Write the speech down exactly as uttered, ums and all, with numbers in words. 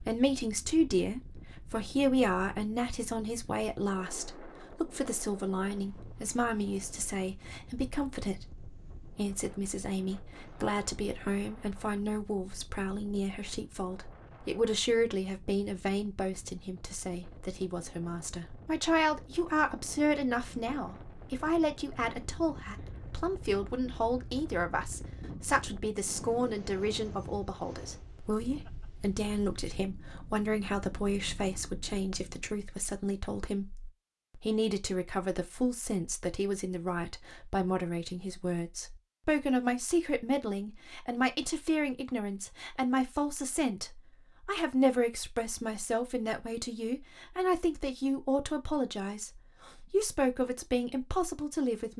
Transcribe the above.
And meetings too, dear, for here we are and Nat is on his way at last. Look for the silver lining, as Mamma used to say, and be comforted," answered Missus Amy, glad to be at home and find no wolves prowling near her sheepfold. It would assuredly have been a vain boast in him to say that he was her master. "My child, you are absurd enough now. If I let you add a tall hat, Plumfield wouldn't hold either of us. Such would be the scorn and derision of all beholders." "Will you?" And Dan looked at him, wondering how the boyish face would change if the truth were suddenly told him. He needed to recover the full sense that he was in the right by moderating his words. "Spoken of my secret meddling, and my interfering ignorance, and my false assent. I have never expressed myself in that way to you, and I think that you ought to apologize. You spoke of its being impossible to live with